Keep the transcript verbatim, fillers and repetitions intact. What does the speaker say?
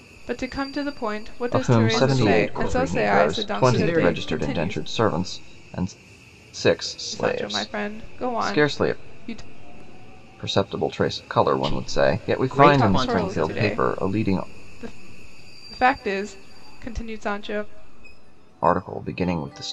But to come to the point, what does Teresa say? And so say I, said Don Quixote, registered indentured servants, and six slaves. Sancho, my friend, go on. Scarcely a perceptible trace of color, one would say. Yet we Great find in the Springfield paper a leading... The, the fact is, continued Sancho, article beginning with the